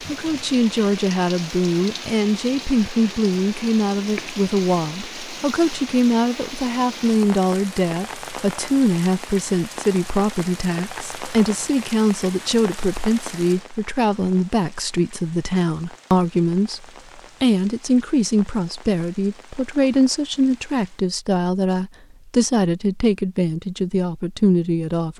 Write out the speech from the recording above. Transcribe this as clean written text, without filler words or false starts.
Okochee and Georgia had a boom, and J. Pinkney Bloom came out of it with a wad. Okochee came out of it with a $500,000 debt, a 2.5% city property tax, and a city council that showed a propensity for traveling the back streets of the town. Arguments, and its increasing prosperity portrayed in such an attractive style that I decided to take advantage of the opportunity it offered.